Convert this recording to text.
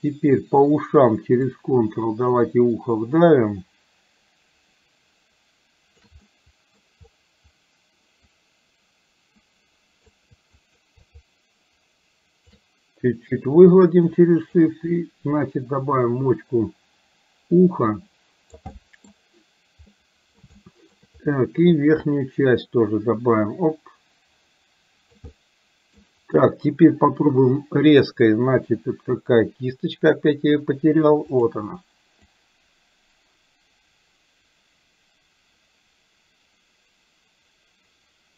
Теперь по ушам через контур давайте ухо вдавим. Чуть-чуть выгладим через шифт и, значит, добавим мочку уха. Так, и верхнюю часть тоже добавим. Оп. Так, теперь попробуем резкой. Значит, это какая кисточка, опять я ее потерял. Вот она.